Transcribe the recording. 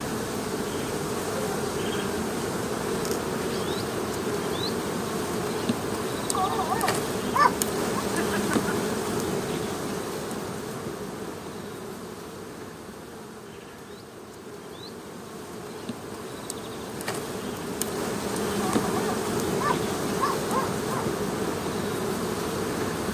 (no speech)